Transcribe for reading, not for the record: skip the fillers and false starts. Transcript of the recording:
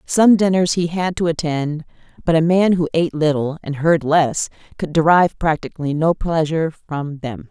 Some dinners he had to attend, but a man who ate little and heard less could derive practically no pleasure from them.